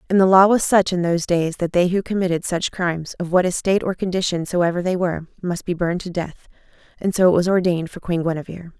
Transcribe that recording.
And the law was such in those days that they who committed such crimes, of what estate or condition soever they were, must be burned to death. And so it was ordained for Queen Guinevere.